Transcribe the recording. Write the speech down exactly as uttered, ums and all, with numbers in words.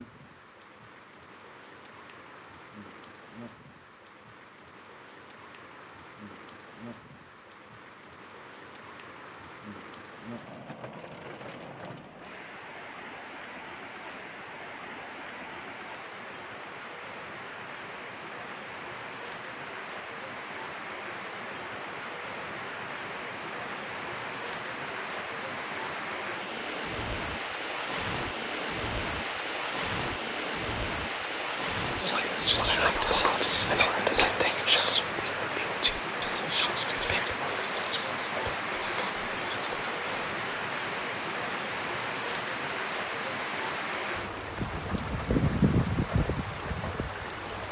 (no speech)